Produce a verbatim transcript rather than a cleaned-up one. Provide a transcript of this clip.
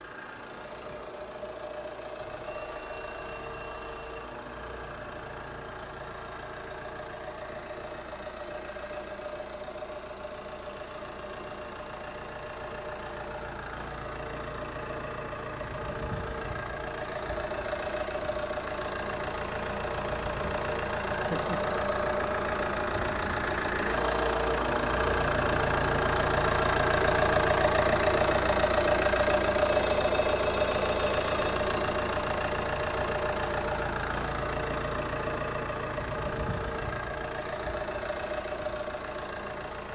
(no speech)